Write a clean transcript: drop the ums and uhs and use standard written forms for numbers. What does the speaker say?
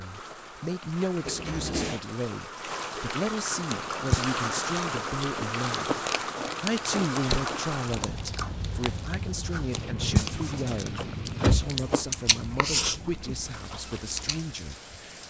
Make no excuses for delay, but let us see whether you can string the bow or no. I too will make trial of it, for if I can string it and shoot through the iron, I shall not suffer my mother's witless house with a stranger.